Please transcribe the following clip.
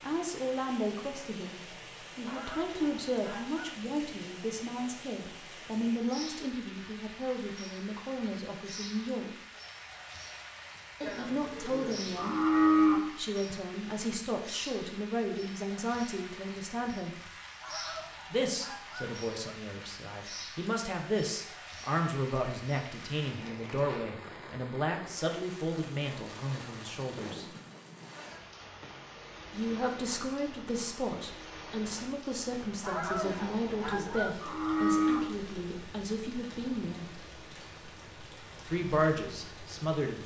As Orlando crossed the room, he had time to observe how much whiter this man's head than in the last interview he had held with him in the coroner's office in New York. "You've not told anyone," she went on, as he stopped short in the road in his anxiety to understand her. "This," said a voice on the other side. "He must have this." Arms were about his neck, detaining him in the doorway, and a black, subtly folded mantle hung from his shoulders. "You have described this spot and some of the circumstances of my daughter's death as accurately as if you had been there." 3 barges, smothered in